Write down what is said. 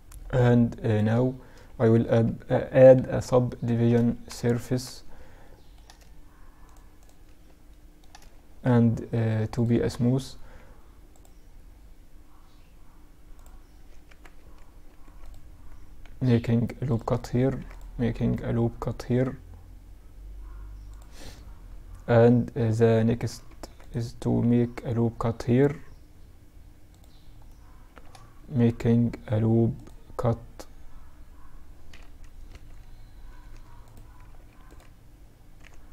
and now I will add a subdivision surface and to be a smooth. Making a loop cut here, making a loop cut here, and the next is to make a loop cut here, making a loop cut